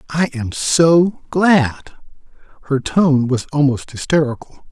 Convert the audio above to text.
I am so glad." Her tone was almost hysterical.